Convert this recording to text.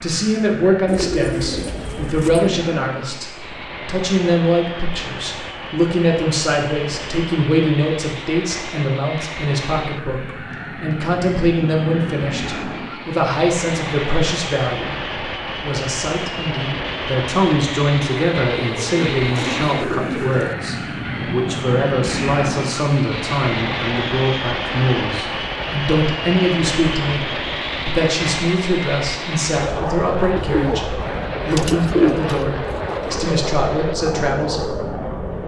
To see him at work on the stems, with the relish of an artist, touching them like pictures, looking at them sideways, taking weighty notes of dates and amounts in his pocketbook, and contemplating them when finished, with a high sense of their precious value, was a sight indeed. Their tongues joined together in syllabing sharp-cut words, which forever slice asunder time and the broad-backed moors. And don't any of you speak to me, but that she smoothed her dress and sat with her upright carriage, looking at the door. "Is to Miss Trotwood," said Traddles.